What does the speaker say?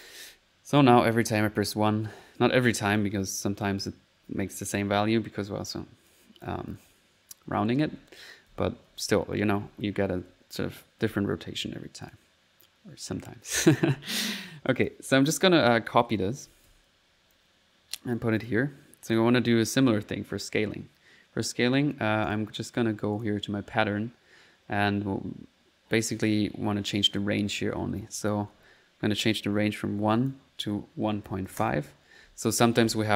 So now every time I press 1, not every time, because sometimes it makes the same value because we're also rounding it, but still, you know, you get a sort of different rotation every time, or sometimes. Okay, so I'm just gonna copy this and put it here. So I want to do a similar thing for scaling. For scaling, I'm just gonna go here to my pattern and we'll basically want to change the range here only. So I'm going to change the range from 1 to 1.5. So sometimes we have